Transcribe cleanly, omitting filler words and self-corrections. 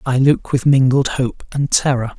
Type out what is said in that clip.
I look with mingled hope and terror.